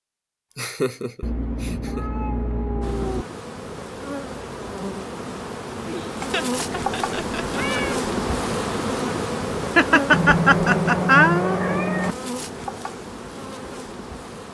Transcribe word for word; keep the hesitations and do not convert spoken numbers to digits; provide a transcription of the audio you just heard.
(no speech)